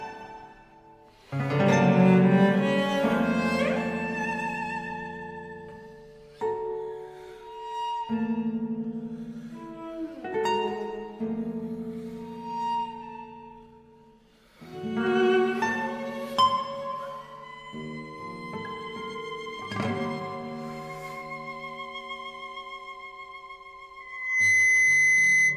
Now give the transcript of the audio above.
(no speech)